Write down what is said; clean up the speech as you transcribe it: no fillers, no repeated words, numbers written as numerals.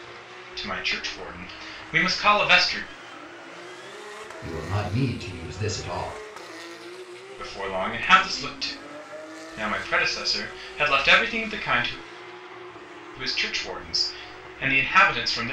to my churchwarden. We must call a vestry. You will not need to use this at all. Before long, I have this looked to. Now my predecessor had left everything of the kind to his churchwardens, and the inhabitants from